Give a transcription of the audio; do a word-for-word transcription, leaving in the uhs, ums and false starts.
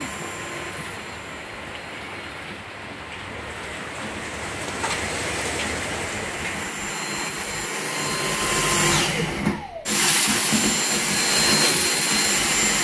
(no speech)